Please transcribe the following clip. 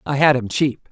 I had him cheap.